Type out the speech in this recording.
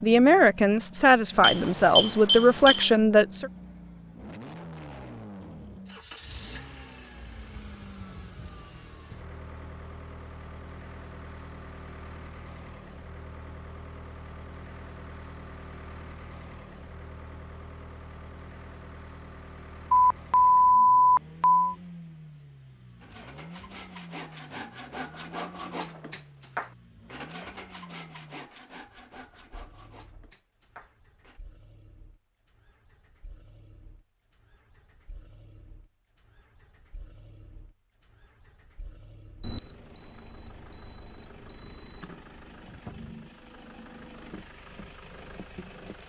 The Americans satisfied themselves with the reflection that